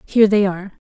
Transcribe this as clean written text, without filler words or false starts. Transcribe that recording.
Here they are.